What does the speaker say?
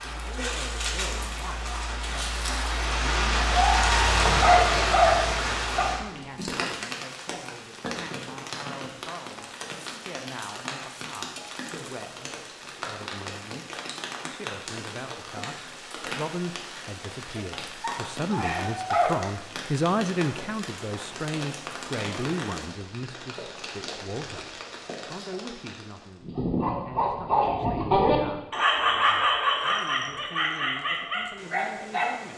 Robin had disappeared, for suddenly amidst the throng, his eyes had encountered those strange grey-blue ones of Mistress Fitzwalter. I'll go with you to Nottingham, and